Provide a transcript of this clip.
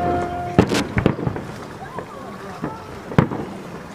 (no speech)